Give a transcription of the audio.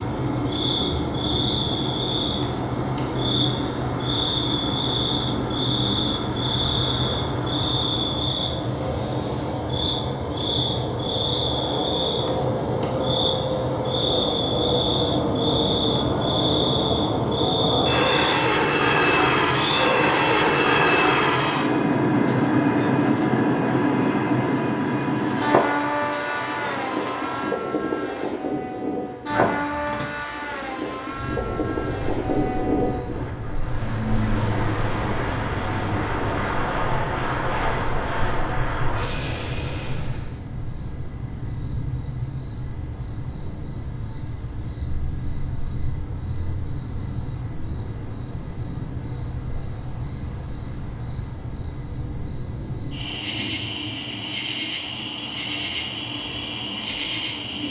(no speech)